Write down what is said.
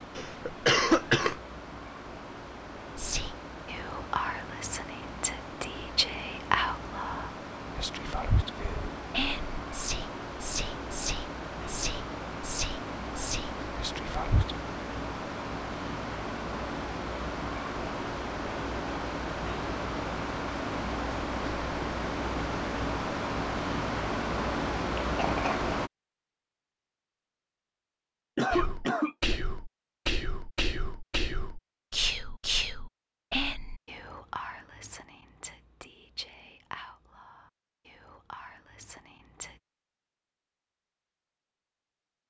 See, you are listening to DJ Outlaw. History follows the view. N-C. History follows the view.